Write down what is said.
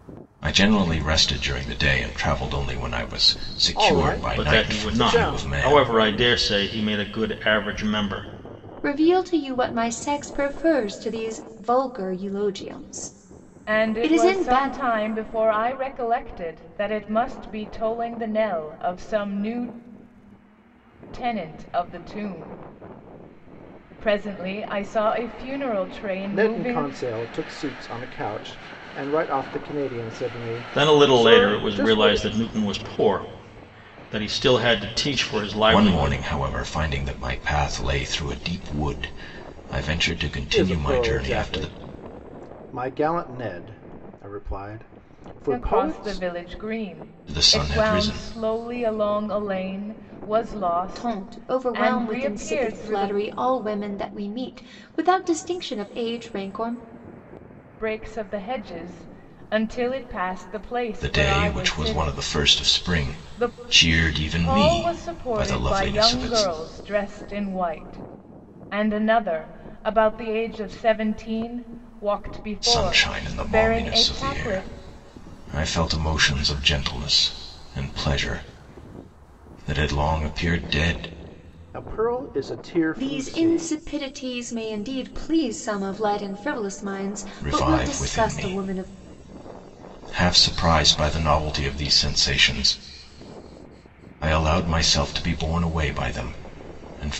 I generally rested during the day and travelled only when I was secured by night from the view of man. However, I dare say he made a good average member. Reveal to you what my sex prefers to these vulgar eulogiums. And it was some time before I recollected that it must be tolling the knell of some new tenant of the tomb. Presently, I saw a funeral train moving... Ned and Conseil took seats on a couch, and right off the Canadian said to me... Then a little later it was realized that Newton was poor, that he still had to teach for his livelihood. One morning, however, finding that my path lay through a deep wood, I ventured to continue my journey after the... My gallant Ned, I replied. For across the village green, the sun had risen. Slowly along a lane, was lost, overwhelmed with insipid flattery all women that we meet, without distinction of age, rank, or breaks of the hedges, until it passed the place. The day, which was one of the first of spring, cheered even me by the loveliness of its... young girls dressed in white, and another, about the age of 17, walked before, sunshine in the balminess of the air. I felt emotions of gentleness and pleasure that had long appeared dead. A pearl is a tear from These insipidities may indeed please some of light and frivolous minds, but will disgust a woman of... Half surprised by the novelty of these sensations, I allowed myself to be borne away by them, and